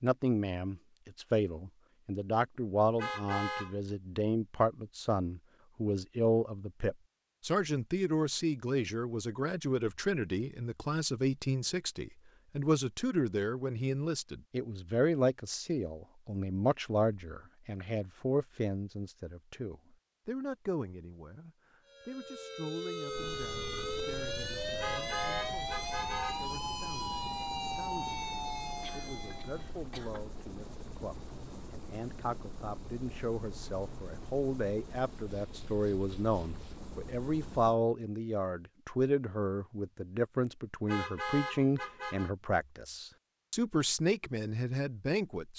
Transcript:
"Nothing, ma'am. It's fatal." And the doctor waddled on to visit Dame Partlet's son, who was ill of the pip. Sergeant Theodore C. Glazier was a graduate of Trinity in the class of 1860, and was a tutor there when he enlisted. It was very like a seal, only much larger, and had 4 fins instead of 2. They were not going anywhere. They were just strolling up and down, staring at each other. There were thousands. It was a dreadful blow to Mrs. Clump, and Aunt Cockletop didn't show herself for a whole day after that story was known, for every fowl in the yard twitted her with the difference between her preaching and her practice. Super snake men had banquets